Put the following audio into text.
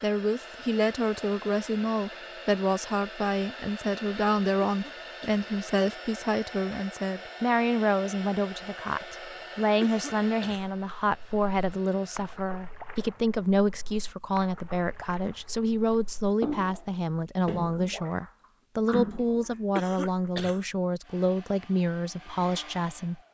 Therewith he led her to a grassy knoll that was hard by, and set her down thereon, and himself beside her, and said. Marian rose and went over to the cot, laying her slender hand on the hot forehead of the little sufferer. He could think of no excuse for calling at the Barrett cottage, so he rode slowly past the hamlet and along the shore. The little pools of water along the low shores glowed like mirrors of polished jacinth,